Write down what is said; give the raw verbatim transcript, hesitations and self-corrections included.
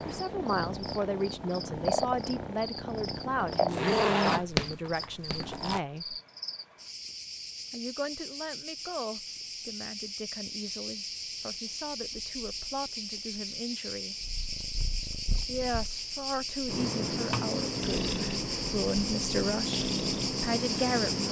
For several miles before they reached Milton, they saw a deep lead-colored cloud hanging over the horizon in the direction in which it lay. "Are you going to let me go?" demanded Dick uneasily, for he saw that the two were plotting to do him injury. "Yes, far too easy for our good," groaned Mister Rush. "How did Garrett